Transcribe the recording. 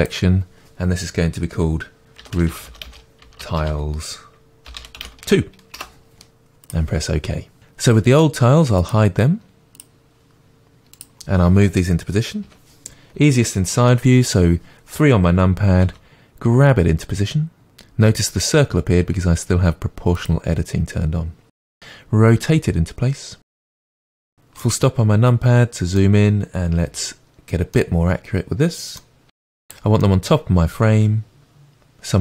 section, and this is going to be called roof tiles 2, and press OK. So with the old tiles, I'll hide them and I'll move these into position. Easiest in side view, so 3 on my numpad, grab it into position. Notice the circle appeared because I still have proportional editing turned on. Rotate it into place. Full stop on my numpad to zoom in, and let's get a bit more accurate with this. I want them on top of my frame,